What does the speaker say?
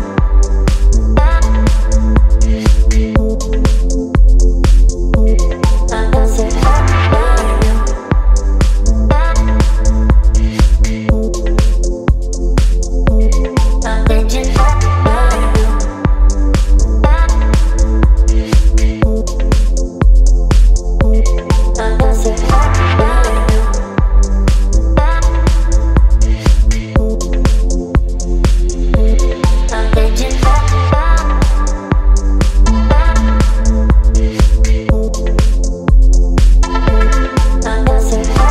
(no speech)